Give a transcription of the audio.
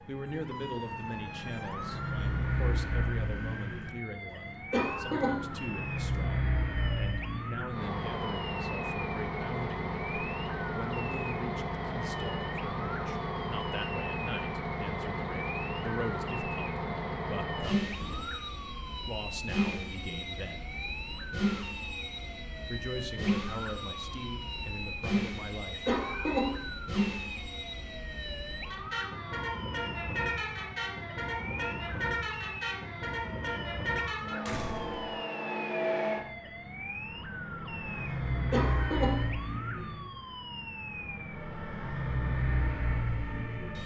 We were near the middle of the many channels, my horse every other moment clearing one, sometimes two in his stride, and now and then gathering himself for a great bounding, when the moon reached the keystone of her arch. "Not that way at night," answered the raven. "The road is difficult. But come, lost now will be gained then." Rejoicing in the power of my steed and in the pride of my life,